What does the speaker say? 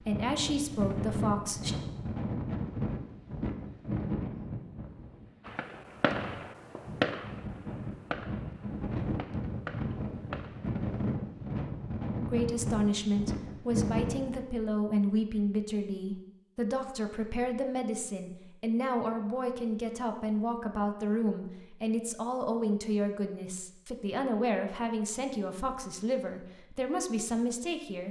And as she spoke, the fox... Great astonishment, was biting the pillow and weeping bitterly. The doctor prepared the medicine, and now our boy can get up and walk about the room, and it's all owing to your goodness. Perfectly unaware of having sent you a fox's liver. There must be some mistake here.